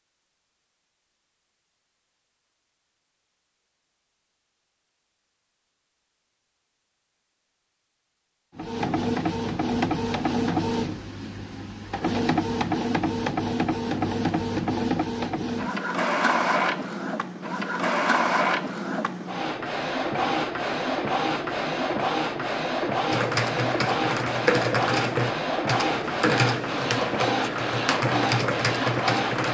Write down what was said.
(no speech)